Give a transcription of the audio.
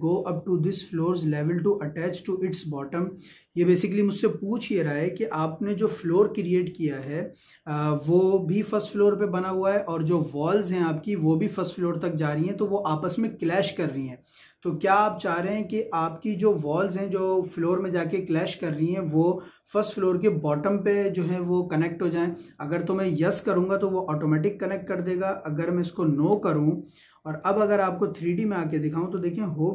go up to this floor's level to attach to its bottom। ये basically मुझसे पूछ ये रहा है कि आपने जो फ्लोर क्रिएट किया है वो भी फर्स्ट फ्लोर पे बना हुआ है और जो वॉल्स हैं आपकी वो भी फर्स्ट फ्लोर तक जा रही हैं, तो वो आपस में क्लैश कर रही हैं। तो क्या आप चाह रहे हैं कि आपकी जो वॉल्स हैं जो फ्लोर में जाके क्लैश कर रही हैं वो फर्स्ट फ्लोर के बॉटम पे जो है वो कनेक्ट हो जाएं? अगर तो मैं यस करूँगा तो वो ऑटोमेटिक कनेक्ट कर देगा, अगर मैं इसको नो करूँ और अब अगर आपको 3D में आके दिखाऊँ तो देखें हो